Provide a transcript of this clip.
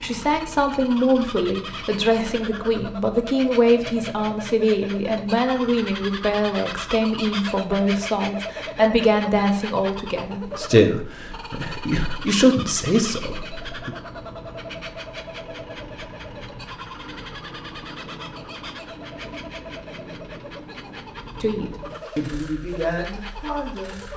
She sang something mournfully, addressing the queen, but the king waved his arm severely, and men and women with bare legs came in from both sides and began dancing all together. "Still, you shouldn't say so." To eat. It began harder.